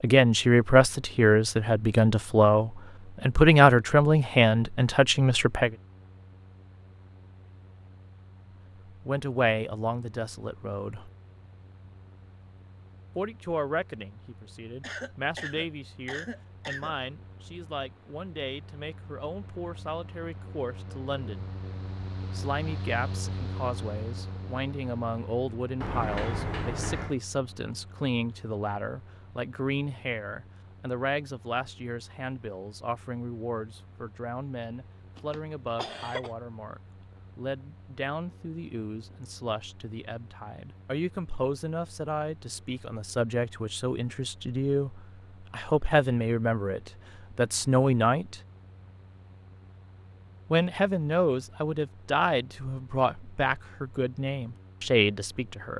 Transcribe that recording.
Again she repressed the tears that had begun to flow, and putting out her trembling hand and touching Mr. Peggotty, went away along the desolate road. "According to our reckoning," he proceeded, "Master Davy's here, and mine, she's like one day to make her own poor solitary course to London. Slimy gaps and causeways, winding among old wooden piles, a sickly substance clinging to the latter, like green hair, and the rags of last year's handbills offering rewards for drowned men fluttering above high water mark, led down through the ooze and slush to the ebb tide. Are you composed enough," said I, "to speak on the subject which so interested you? I hope heaven may remember it. That snowy night, when heaven knows I would have died to have brought back her good name. Shade to speak to her.